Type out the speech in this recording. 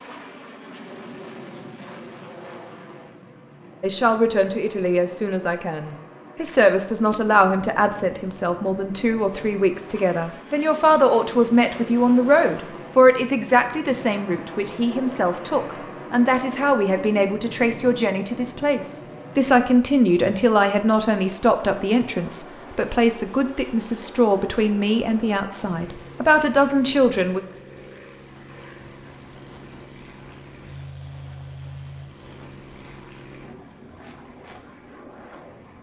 I shall return to Italy as soon as I can. His service does not allow him to absent himself more than 2 or 3 weeks together. Then your father ought to have met with you on the road, for it is exactly the same route which he himself took, and that is how we have been able to trace your journey to this place. This I continued until I had not only stopped up the entrance, but placed a good thickness of straw between me and the outside. About a dozen children with